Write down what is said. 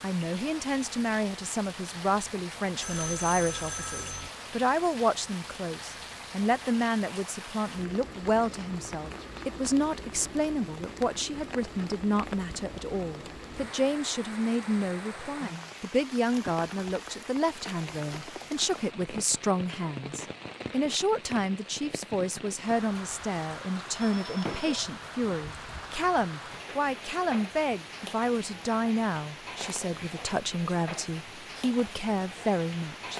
I know he intends to marry her to some of his rascally Frenchmen or his Irish officers, but I will watch them close, and let the man that would supplant me look well to himself. It was not explainable that what she had written did not matter at all, that James should have made no reply. The big young gardener looked at the left-hand rail and shook it with his strong hands. In a short time the chief's voice was heard on the stair in a tone of impatient fury. "Callum! Why, Callum Beg! If I were to die now," she said with a touching gravity, "he would care very much."